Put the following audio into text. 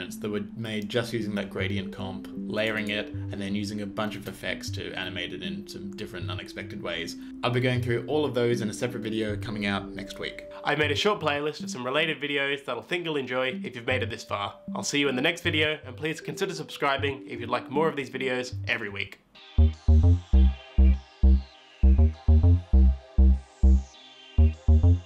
that were made just using that gradient comp, layering it, and then using a bunch of effects to animate it in some different unexpected ways. I'll be going through all of those in a separate video coming out next week. I've made a short playlist of some related videos that I think you'll enjoy if you've made it this far. I'll see you in the next video, and please consider subscribing if you'd like more of these videos every week.